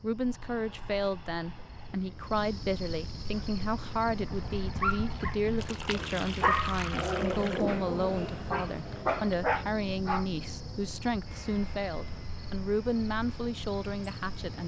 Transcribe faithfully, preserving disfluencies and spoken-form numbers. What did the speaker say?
Reuben's courage failed then, and he cried bitterly, thinking how hard it would be to leave the dear little creature under the pines and go home alone to father, Wanda carrying Eunice, whose strength soon failed, and Reuben manfully shouldering the hatchet and